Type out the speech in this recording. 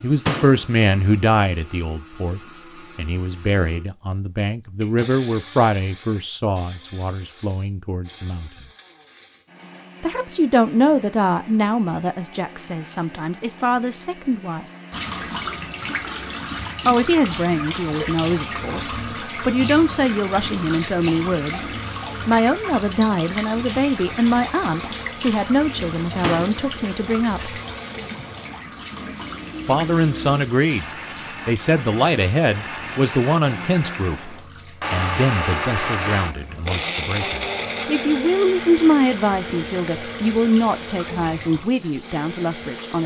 He was the first man who died at the old port, and he was buried on the bank of the river where Friday first saw its waters flowing towards the mountain. Perhaps you don't know that our now mother, as Jack says sometimes, is Father's second wife. Oh, if he has brains, he always knows, of course. But you don't say you're rushing him in so many words. My own mother died when I was a baby, and my aunt, who had no children of her own, took me to bring up. Father and son agreed. They said the light ahead was the one on Kent's group, and then the vessel grounded amongst the breakers. If you will listen to my advice, Matilda, you will not take Hyacinth with you down to Luffbridge on